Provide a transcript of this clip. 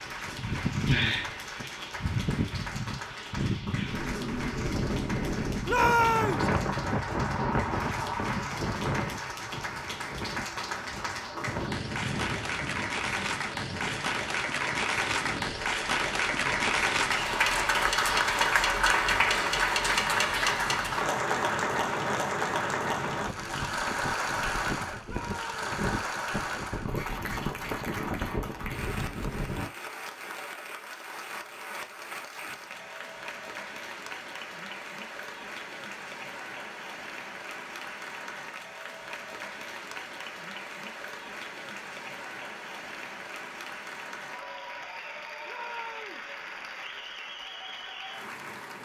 (no speech)